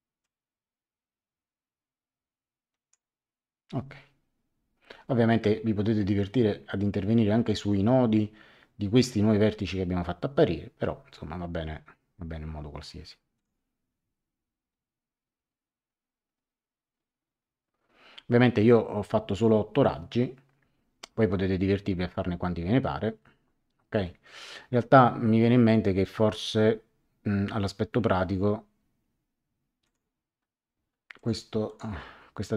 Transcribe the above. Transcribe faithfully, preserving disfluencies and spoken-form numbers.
Ok. Ovviamente vi potete divertire ad intervenire anche sui nodi di questi nuovi vertici che abbiamo fatto apparire, però insomma va bene, va bene in modo qualsiasi. Ovviamente io ho fatto solo otto raggi, poi potete divertirvi a farne quanti ve ne pare. Ok? In realtà mi viene in mente che forse mh, all'aspetto pratico questo, questa